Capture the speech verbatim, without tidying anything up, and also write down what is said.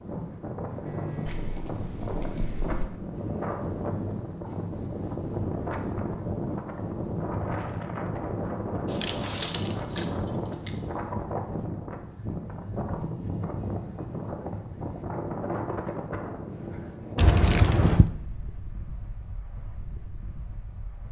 (no speech)